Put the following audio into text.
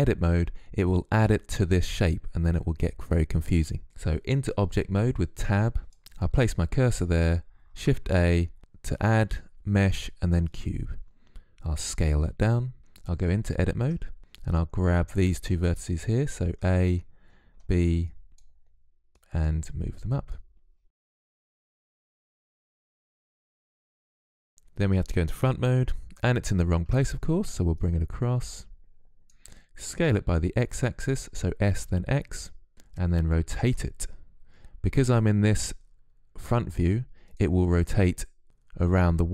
edit mode, it will add it to this shape, and then it will get very confusing. So into object mode with tab, I'll place my cursor there, Shift A to add, mesh, and then cube. I'll scale that down. I'll go into edit mode, and I'll grab these two vertices here, so A, B, and move them up. Then we have to go into front mode, and it's in the wrong place, of course, so we'll bring it across. Scale it by the x-axis, so S then X, and then rotate it. Because I'm in this front view, it will rotate around the